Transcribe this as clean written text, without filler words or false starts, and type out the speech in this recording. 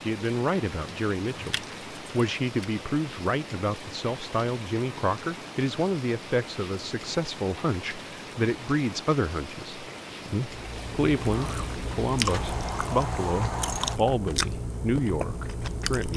he had been right about Jerry Mitchell. Was she to be proved right about the self-styled Jimmy Crocker? It is one of the effects of a successful hunch that it breeds other hunches. Cleveland, Columbus, Buffalo, Albany, New York, Trenton.